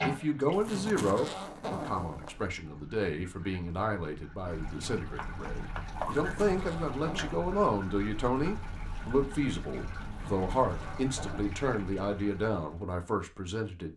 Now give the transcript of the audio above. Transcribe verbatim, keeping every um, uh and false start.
If you go into zero, a common expression of the day for being annihilated by the disintegrating ray, you don't think I'm going to let you go alone, do you, Tony? It looked feasible, though Hart instantly turned the idea down when I first presented it